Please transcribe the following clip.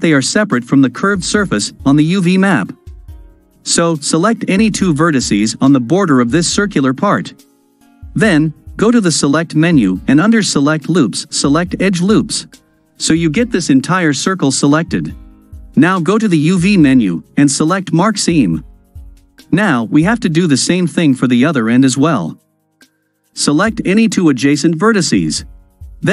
they are separate from the curved surface on the UV map. So, select any two vertices on the border of this circular part. Then, go to the Select menu and under Select Loops, select Edge Loops. So you get this entire circle selected. Now go to the UV menu and select Mark Seam. Now we have to do the same thing for the other end as well. Select any two adjacent vertices.